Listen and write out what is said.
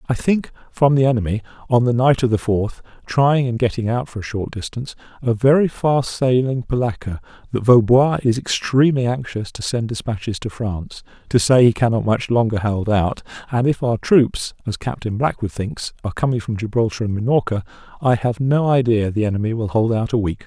I think, from the enemy, on the night of the 4th, trying and getting out for a short distance, a very fast-sailing Polacca, that Vaubois is extremely anxious to send dispatches to France, to say he cannot much longer hold out, and if our troops, as Captain Blackwood thinks, are coming from Gibraltar and Minorca, I have no idea the enemy will hold out a week.